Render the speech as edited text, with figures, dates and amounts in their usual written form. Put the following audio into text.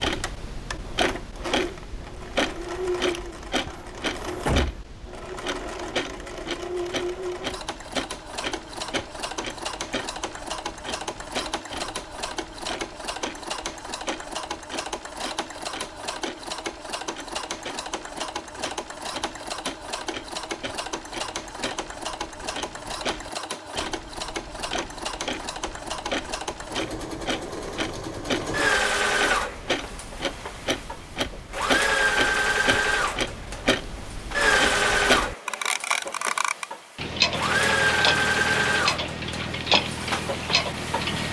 (no speech)